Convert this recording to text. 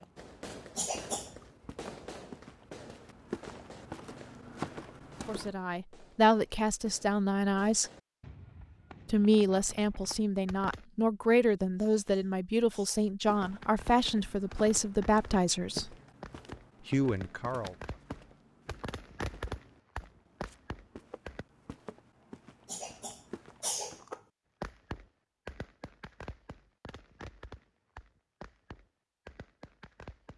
For said I, thou that castest down thine eyes, to me less ample seem they not, nor greater than those that in my beautiful St. John are fashioned for the place of the baptizers. Hugh and Carl.